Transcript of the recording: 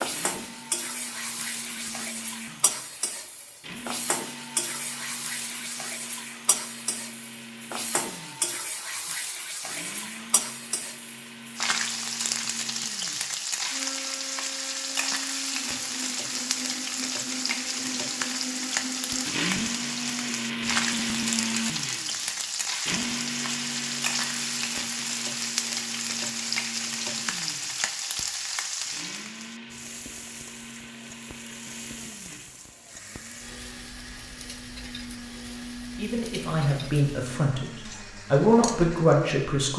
Even if I have been affronted, I will not begrudge a prescription.